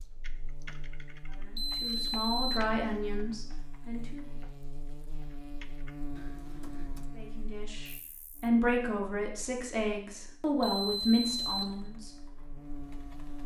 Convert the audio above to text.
2 small dry onions, and 2 baking dish, and break over it 6 eggs, well with minced almonds.